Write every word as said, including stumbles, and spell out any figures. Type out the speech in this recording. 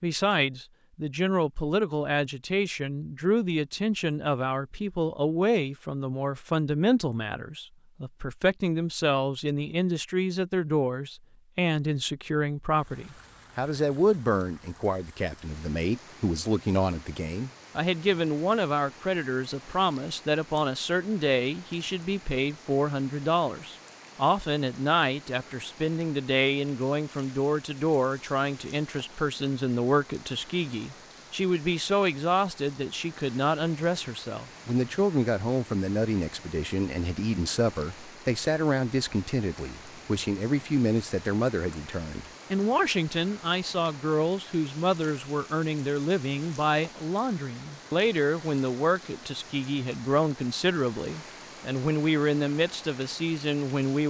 Besides, the general political agitation drew the attention of our people away from the more fundamental matters of perfecting themselves in the industries at their doors and in securing property. "How does that wood burn?" inquired the captain of the mate, who was looking on at the game. I had given one of our creditors a promise that upon a certain day he should be paid four hundred dollars. Often at night, after spending the day in going from door to door trying to interest persons in the work at Tuskegee, she would be so exhausted that she could not undress herself. When the children got home from the nutting expedition and had eaten supper, they sat around discontentedly, wishing every few minutes that their mother had returned. In Washington, I saw girls whose mothers were earning their living by laundering. Later, when the work at Tuskegee had grown considerably, and when we were in the midst of a season when we